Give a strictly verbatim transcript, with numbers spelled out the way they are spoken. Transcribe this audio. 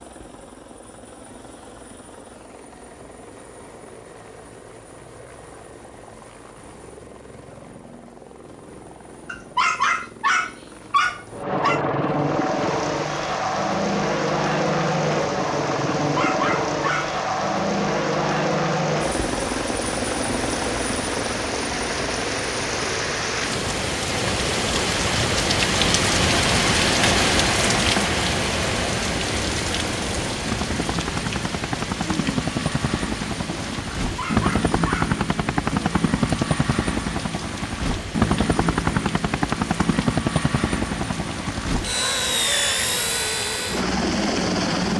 (no speech)